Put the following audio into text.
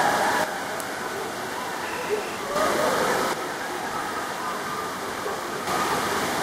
(no speech)